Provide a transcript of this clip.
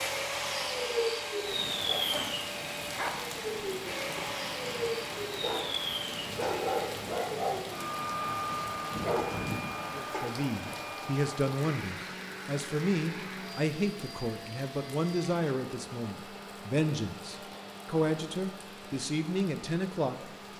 He has done wonders. As for me, I hate the court and have but one desire at this moment: vengeance. Coadjutor, this evening at 10 o'clock,